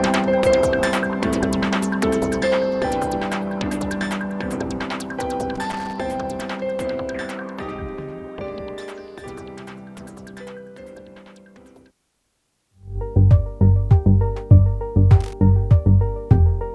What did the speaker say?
(no speech)